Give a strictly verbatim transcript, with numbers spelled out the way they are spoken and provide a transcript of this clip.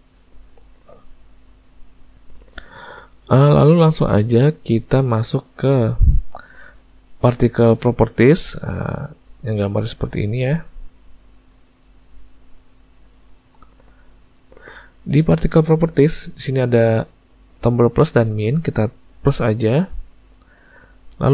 Uh, lalu langsung aja kita masuk ke particle properties, uh, yang gambar seperti ini ya. Di particle properties, di sini ada tombol plus dan min, kita plus aja.